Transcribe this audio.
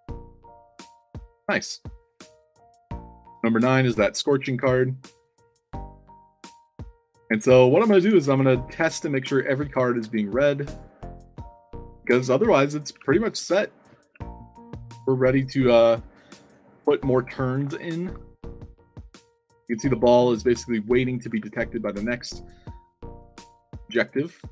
Nice. Number 9 is that Scorching card. And so what I'm going to do is I'm going to test to make sure every card is being read, because otherwise it's pretty much set. We're ready to put more turns in. You can see the ball is basically waiting to be detected by the next objective.